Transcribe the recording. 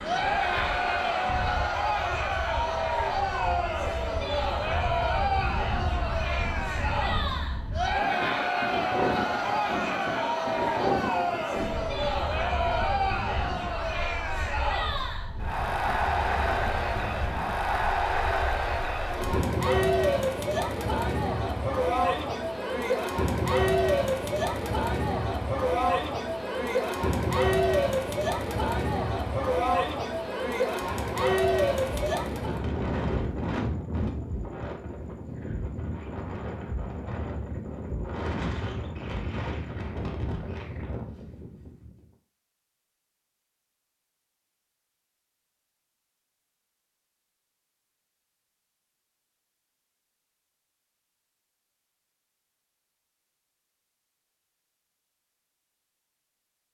(no speech)